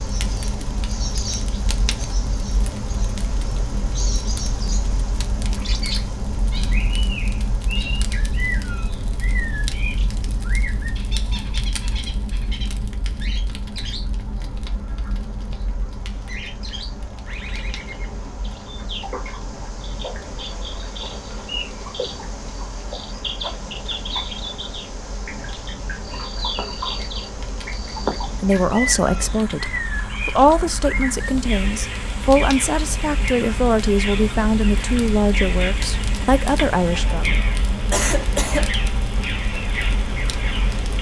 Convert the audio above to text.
And they were also exported. For all the statements it contains, full and satisfactory authorities will be found in the 2 larger works, like other Irish government.